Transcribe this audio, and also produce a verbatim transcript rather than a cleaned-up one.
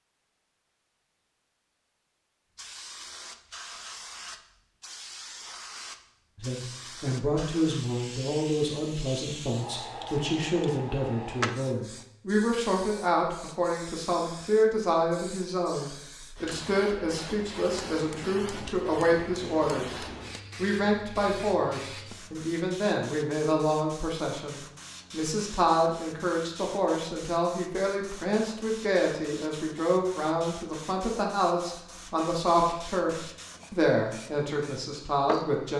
and brought to his mind all those unpleasant thoughts which he should have endeavored to avoid. We were sorted out according to some clear desire of his own, and stood as speechless as a troop to await his orders. We ranked by fours, and even then we made a long procession. Missus Todd encouraged the horse until he fairly pranced with gaiety as we drove round to the front of the house on the soft turf. There, entered Missus Todd with